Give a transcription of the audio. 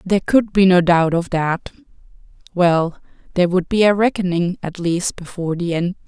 There could be no doubt of that. Well, there would be a reckoning at least before the end.